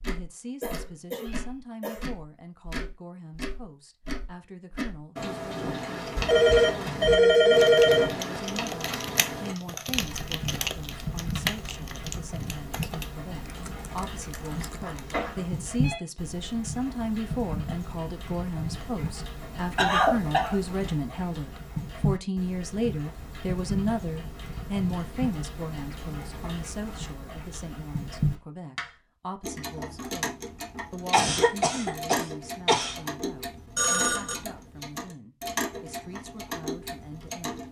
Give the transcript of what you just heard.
He had seized this position some time before and called it Gorham's Post, after the colonel whose a more famous Gorham's Post on the south shore of the St. Lawrence in Quebec, opposite Wolfe's Cove. They had seized this position some time before and called it Gorham's Post, after the colonel whose regiment held it. 14 years later, there was another and more famous Gorham's Post on the south shore of the St. Lawrence in Quebec, opposite Wolfe's Cove. The walls were continually being smashed from without and patched up from within. The streets were plowed from end to end.